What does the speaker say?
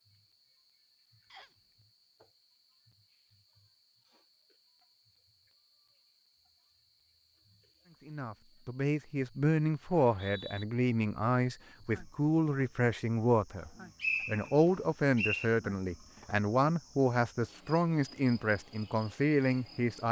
Strength enough to bathe his burning forehead and gleaming eyes with cool, refreshing water. An old offender certainly, and one who has the strongest interest in concealing his